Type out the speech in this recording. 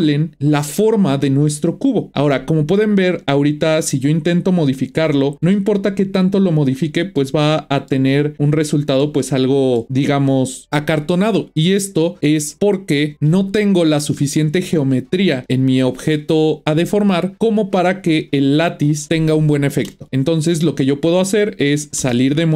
la forma de nuestro cubo. Ahora, como pueden ver, ahorita si yo intento modificarlo, no importa qué tanto lo modifique, pues va a tener un resultado pues algo, digamos, acartonado. Y esto es porque no tengo la suficiente geometría en mi objeto a deformar como para que el látiz tenga un buen efecto. Entonces lo que yo puedo hacer es salir de